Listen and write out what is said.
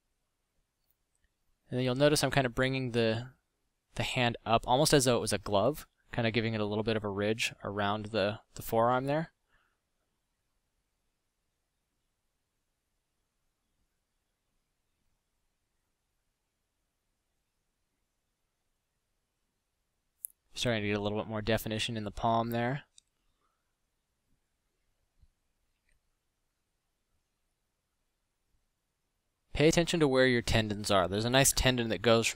And then you'll notice I'm kind of bringing the hand up almost as though it was a glove, kind of giving it a little bit of a ridge around the forearm there. Starting to get a little bit more definition in the palm there. Pay attention to where your tendons are. There's a nice tendon that goes